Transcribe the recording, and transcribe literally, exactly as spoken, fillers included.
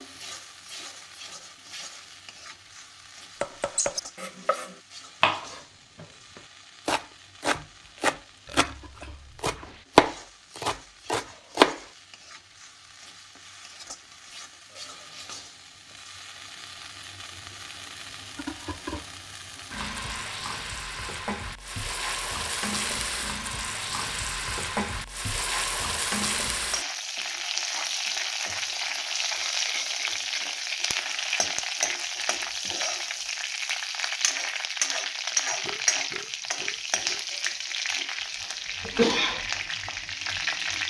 (no speech)